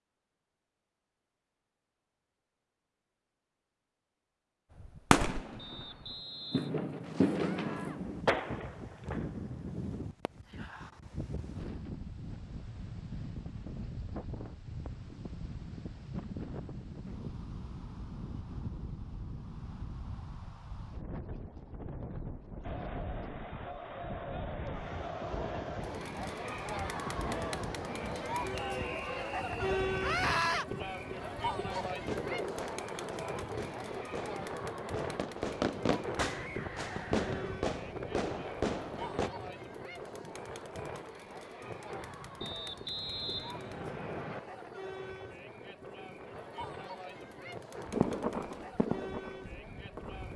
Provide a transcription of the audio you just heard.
(no speech)